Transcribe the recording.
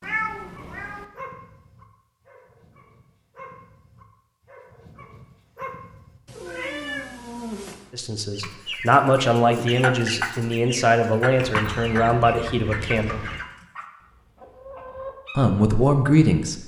Distances, not much unlike the images in the inside of a lantern turned round by the heat of a candle. With warm greetings.